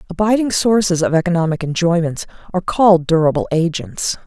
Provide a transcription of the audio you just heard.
Abiding sources of economic enjoyment are called durable agents.